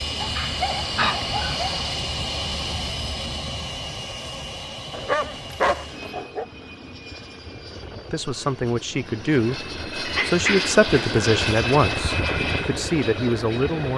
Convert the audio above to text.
This was something which she could do, so she accepted the position at once. You could see that he was a little more